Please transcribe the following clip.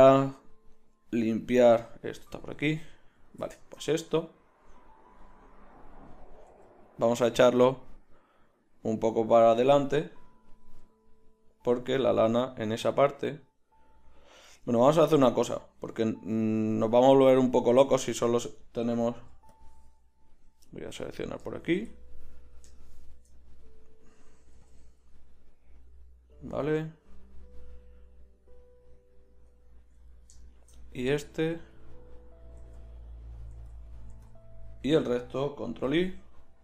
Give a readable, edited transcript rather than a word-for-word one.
a limpiar, esto está por aquí, vale, pues esto vamos a echarlo un poco para adelante porque la lana en esa parte, bueno, vamos a hacer una cosa porque nos vamos a volver un poco locos si solo tenemos, voy a seleccionar por aquí, vale, y este y el resto, control I,